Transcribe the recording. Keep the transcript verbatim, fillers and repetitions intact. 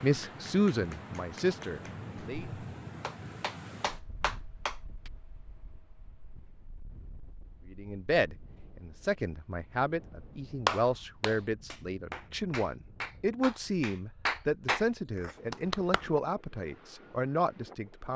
Miss Susan, my sister, laid reading in bed, and the second, my habit of eating Welsh rarebits late on. Section one. It would seem that the sensitive and intellectual appetites are not distinct powers.